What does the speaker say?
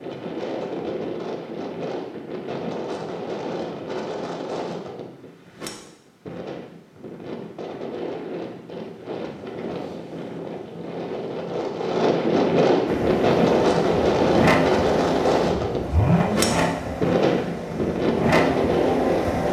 (no speech)